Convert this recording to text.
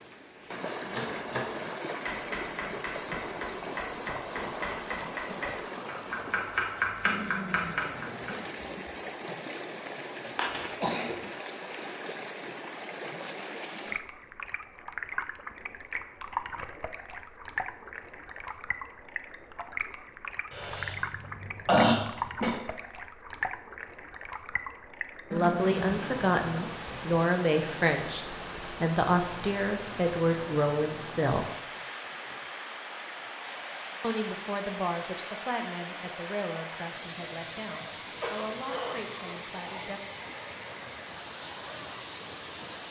Lovely unforgotten Nora May French, and the austere Edward Rowland Sill. Pony before the bars which the flagmen at the railroad crossing had let down, while a long freight train clattered down.